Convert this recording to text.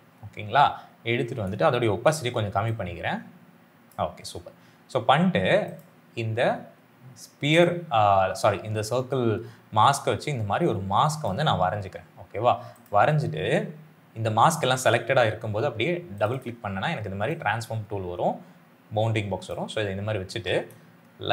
ஓகேங்களா? எடுத்துகிட்டு வந்துட்டு அதோடைய ஒப்பாசிட்டி கொஞ்சம் கம்மி பண்ணிக்கிறேன். Okay, super. ஸோ பண்ணிட்டு இந்த ஸ்பியர் இந்த சர்க்கிள் மாஸ்க்கை வச்சு இந்த மாதிரி ஒரு மாஸ்க்கை வந்து நான் வரைஞ்சிக்கிறேன். ஓகேவா? வரைஞ்சிட்டு இந்த மாஸ்க் எல்லாம் செலக்டடாக இருக்கும்போது அப்படியே டபுள் கிளிக் பண்ணேன்னா எனக்கு இந்த மாதிரி ட்ரான்ஸ்ஃபார்ம் டூல் வரும், பவுண்டிங் பாக்ஸ் வரும். ஸோ இதை இந்த மாதிரி வச்சுட்டு